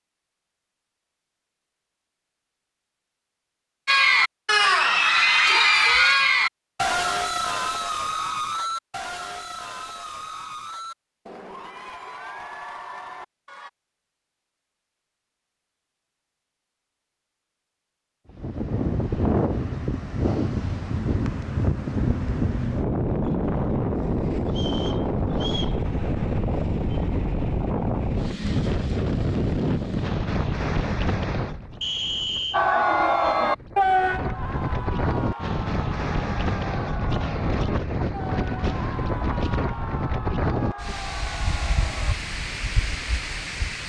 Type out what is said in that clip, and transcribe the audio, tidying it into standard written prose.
(no speech)